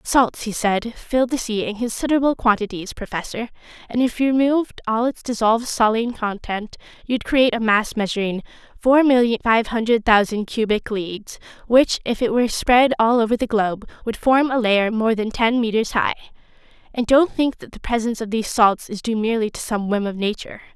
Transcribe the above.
Salts, he said, fill the sea in considerable quantities, Professor, and if you removed all its dissolved saline content, you'd create a mass measuring 4,500,000 cubic leagues, which, if it were spread all over the globe, would form a layer more than 10 meters high. And don't think that the presence of these salts is due merely to some whim of nature.